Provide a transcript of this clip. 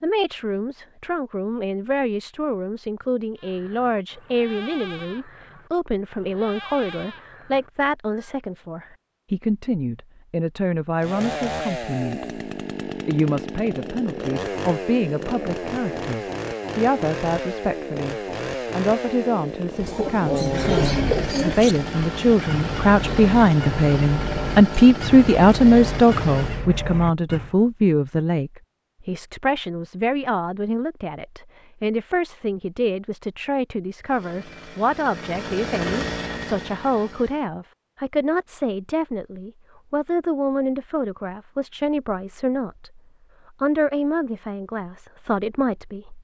The mate rooms, trunk room, and various storerooms, including a large, airy linen room, opened from a long corridor, like that on the second floor. He continued, in a tone of ironical compliment, "You must pay the penalty of being a public character." The other bowed respectfully, and offered his arm to assist the Count inside. The bailiff and the children crouched behind the paling, and peeped through the outermost dog-hole, which commanded a full view of the lake. His expression was very odd when he looked at it, and the first thing he did was to try to discover what object, if any, such a hole could have. I could not say definitely whether the woman in the photograph was Jenny Brice or not. Under a magnifying glass, thought it might be.